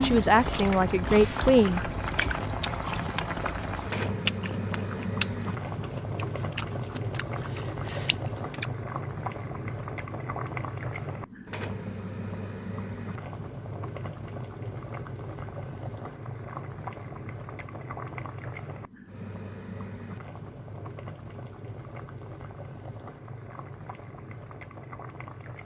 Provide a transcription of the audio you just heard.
She was acting like a great queen.